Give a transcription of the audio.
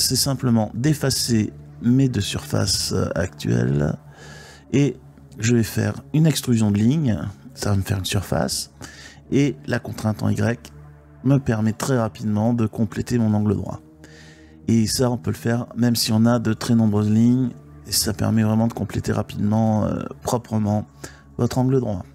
c'est simplement d'effacer mes deux surfaces actuelles et je vais faire une extrusion de ligne, ça va me faire une surface et la contrainte en Y me permet très rapidement de compléter mon angle droit. Et ça on peut le faire même si on a de très nombreuses lignes et ça permet vraiment de compléter rapidement, proprement votre angle droit.